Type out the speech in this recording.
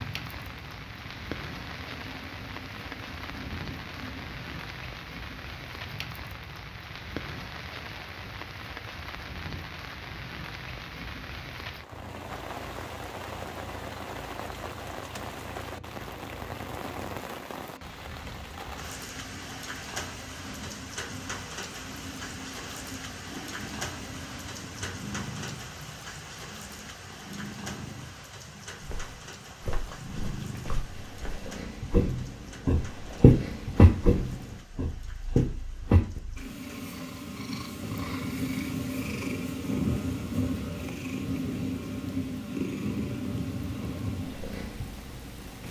(no speech)